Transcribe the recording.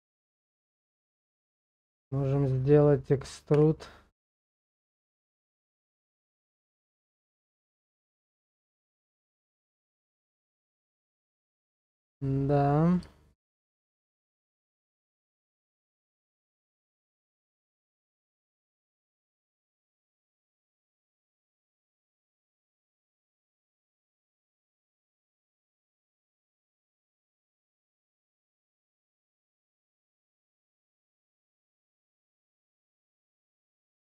Можем сделать экструд. Да.